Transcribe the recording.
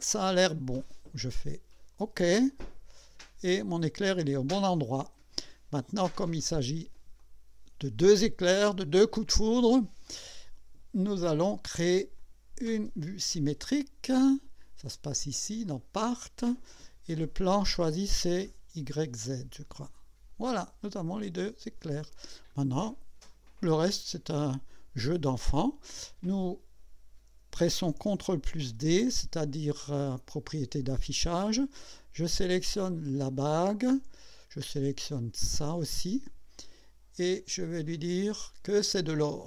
Ça a l'air bon. Je fais OK. Et mon éclair, il est au bon endroit. Maintenant, comme il s'agit de 2 éclairs, de 2 coups de foudre, nous allons créer une vue symétrique. Ça se passe ici, dans Part. Et le plan choisi, c'est YZ, je crois. Voilà, nous avons les 2 éclairs. Maintenant, le reste, c'est un jeu d'enfant. Nous pressons CTRL+D, c'est-à-dire propriété d'affichage. Je sélectionne la bague. Je sélectionne ça aussi. Et je vais lui dire que c'est de l'or.